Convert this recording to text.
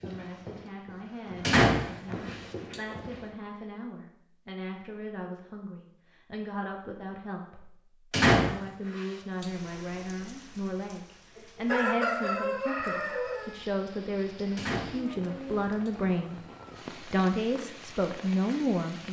The last attack I had frightened me. It lasted but half an hour, and after it I was hungry, and got up without help. Now I can move neither my right arm nor leg, and my head seems uncomfortable, which shows that there has been a suffusion of blood on the brain." Dantes spoke no more